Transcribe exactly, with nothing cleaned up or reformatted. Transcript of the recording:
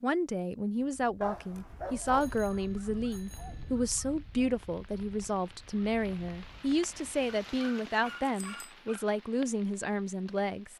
One day, when he was out walking, he saw a girl named Zélie, who was so beautiful that he resolved to marry her. He used to say that being without them was like losing his arms and legs.